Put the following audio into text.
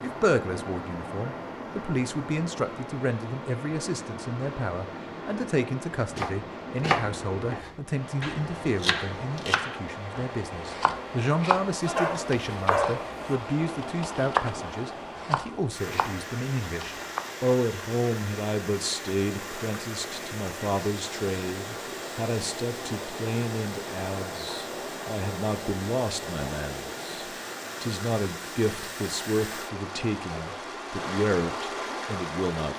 If burglars wore uniform, the police would be instructed to render them every assistance in their power and to take into custody any householder attempting to interfere with them in the execution of their business. The gendarme assisted the station master to abuse the two stout passengers, and he also abused them in English. Oh, at home had I but stayed apprenticed to my father's trade, had I stepped to plain and ads, I had not been lost my manners. 'Tis not a gift that's worth the taking, but wear it, and it will not